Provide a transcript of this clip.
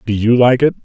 Do you like it?